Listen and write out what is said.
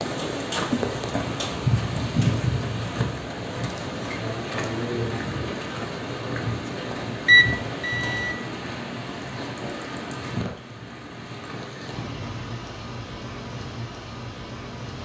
(no speech)